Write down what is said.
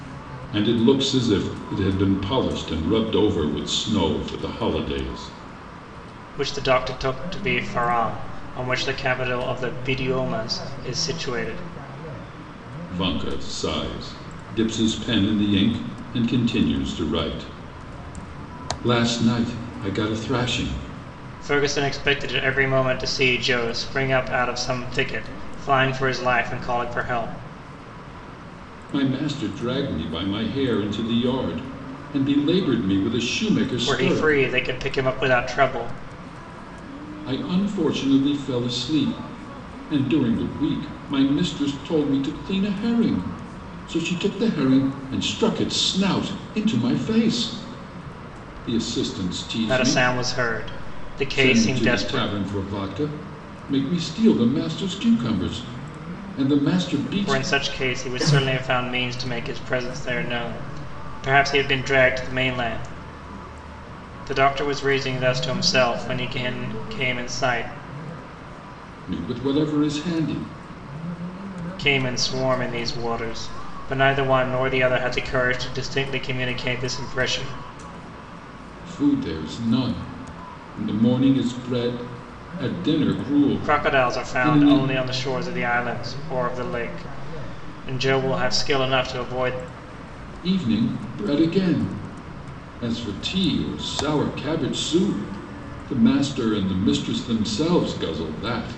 and it looks as if it had been polished and rubbed over with snow for the holidays. Which the doctor took to be Faran, on which the capital of the Bidyomas is situated. Vanka sighs, dips his pen in the ink, and continues to write. Last night I got a thrashing. Ferguson expected at every moment to see Joe spring up out of some thicket, flying for his life and calling for help. My master dragged me by my hair into the yard, and belabored me with a shoemaker's stirrup. Were he free, they could pick him up without trouble. I unfortunately fell asleep, and during the week my mistress told me to clean a herring. So she took the herring and struck its snout into my face. The assistants teased me. Not a sound was heard. The case seemed desperate. Send me to the tavern for vodka, make me steal the master's cucumbers, and the master beats. For in such case he would certainly have found means to make his presence there known. Perhaps he had been dragged to the mainland. The doctor was reasoning thus to himself when he came in sight. Meet with whatever is handy. Came in swarm in these waters, but neither one nor the other had the courage to distinctly communicate this impression. Food there is none. In the morning is bread, at dinner gruel. Crocodiles are found only on the shores of the islands or of the lake, and Joe will have skill enough to avoid them. Evening, bread again. As for tea or sour cabbage soup, the master and the mistress themselves guzzle that.